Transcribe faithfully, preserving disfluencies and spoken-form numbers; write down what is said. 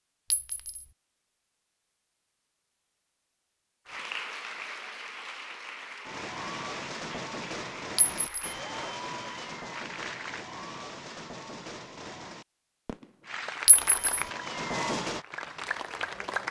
(no speech)